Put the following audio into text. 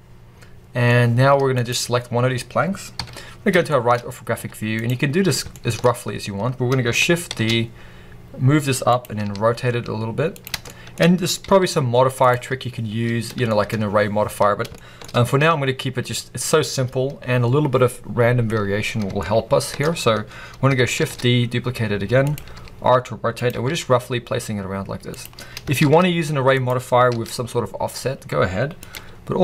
And now we're gonna just select one of these planks. We're gonna go to our right orthographic view, and you can do this as roughly as you want. But we're gonna go Shift D, move this up and then rotate it a little bit. And there's probably some modifier trick you can use, you know, like an array modifier, but for now I'm going to keep it just, it's so simple, and a little bit of random variation will help us here. So we're going to go Shift D, duplicate it again, R to rotate, and we're just roughly placing it around like this. If you want to use an array modifier with some sort of offset, go ahead.